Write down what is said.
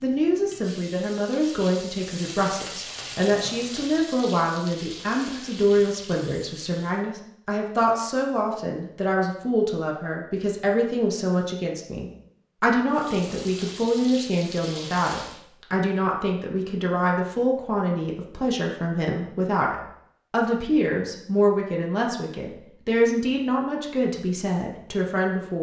The news is simply that her mother is going to take her to Brussels, and that she is to live for a while near the ambassadorial splendors with Sir Magnus. I have thought so often that I was a fool to love her, because everything was so much against me. I do not think that we could fully understand Gilding without it. I do not think that we could derive the full quantity of pleasure from him without it. Of the peers, more wicked and less wicked, there is indeed not much good to be said to a friend before